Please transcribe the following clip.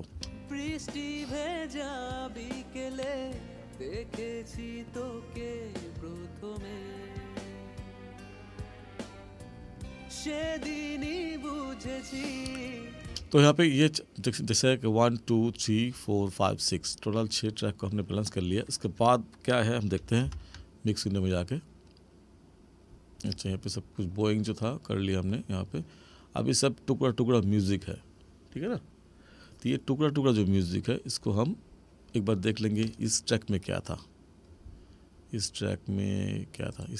বৃষ্টি ভেজা বিকেলে দেখেছি তোকে প্রথমে, সেদিনই বুঝেছি। तो यहाँ पे ये जैसे कि 1 2 3 4 5 6 टोटल 6 ट्रैक को हमने बैलेंस कर लिया। इसके बाद क्या है हम देखते हैं मिक्स करने में जाके। अच्छा यहाँ पे सब कुछ बोइंग जो था कर लिया हमने यहाँ पे। अभी सब टुकड़ा टुकड़ा म्यूज़िक है, ठीक है ना। तो ये टुकड़ा टुकड़ा जो म्यूज़िक है इसको हम एक बार देख लेंगे इस ट्रैक में क्या था, इस ट्रैक में क्या था।